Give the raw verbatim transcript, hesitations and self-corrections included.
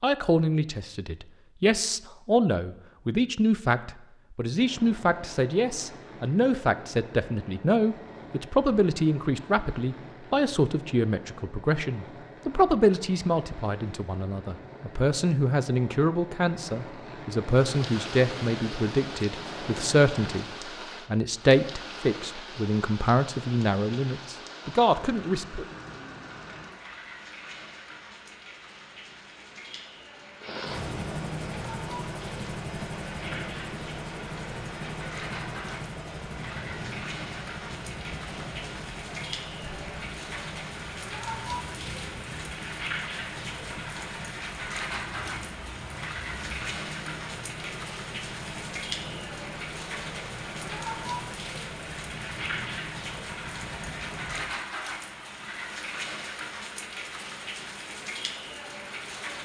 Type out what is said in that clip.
I accordingly tested it, yes or no, with each new fact, but as each new fact said yes, and no fact said definitely no, its probability increased rapidly by a sort of geometrical progression. The probabilities multiplied into one another. A person who has an incurable cancer is a person whose death may be predicted with certainty, and its date fixed within comparatively narrow limits. The guard couldn't risk...